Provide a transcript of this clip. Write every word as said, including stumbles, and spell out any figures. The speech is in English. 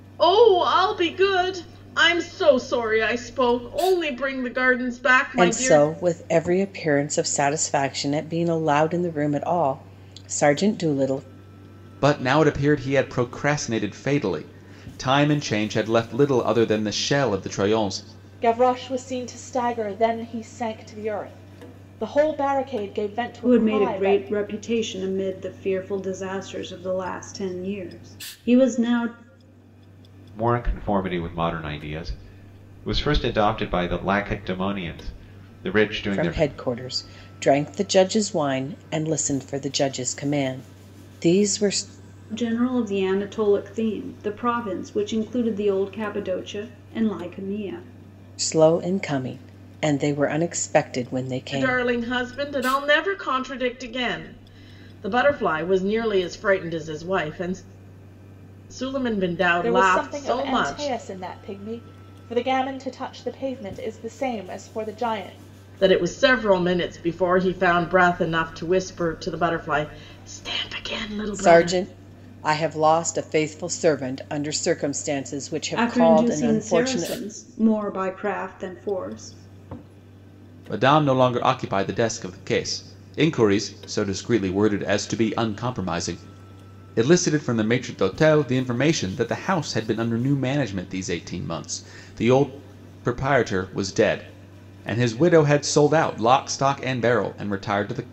Oh, I'll be good. I'm so sorry I spoke. Only bring the gardens back, my and dear. And so, with every appearance of satisfaction at being allowed in the room at all, Sergeant Doolittle... But now it appeared he had procrastinated fatally. Time and change had left little other than the shell of the Troyons. Gavroche was seen to stagger, then he sank to the earth. The whole barricade gave vent to a cry. Who had made a great that... reputation amid the fearful disasters of the last ten years. He was now... more in conformity with modern ideas. It was first adopted by the Lacedaemonians, the rich doing From their... headquarters, drank the judge's wine, and listened for the judge's command. These were... General of the Anatolic theme, the province which included the old Cappadocia and Lycaonia. Slow in coming, and they were unexpected when they came. Darling husband, and I'll never contradict again. The butterfly was nearly as frightened as his wife, and Suleiman bin Daoud laughed so much. There was something of Antaeus in that pygmy, for the gammon to touch the pavement is the same as for the giant. That it was several minutes before he found breath enough to whisper to the butterfly, "Stamp again, little brother." Sergeant, I have lost a faithful servant under circumstances which have After called an unfortunate... Saracens, more by craft than force. Madame no longer occupied the desk of the case. Inquiries, so discreetly worded as to be uncompromising, elicited from the maitre d'hotel the information that the house had been under new management these eighteen months. The old proprietor was dead, and his widow had sold out lock, stock, and barrel, and retired to the